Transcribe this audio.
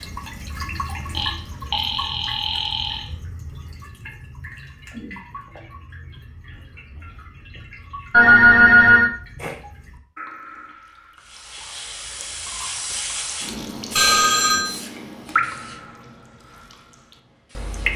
(no speech)